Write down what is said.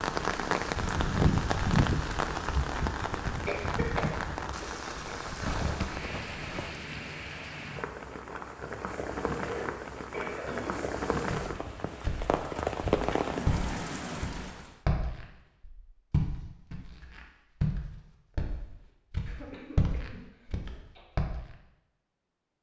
(no speech)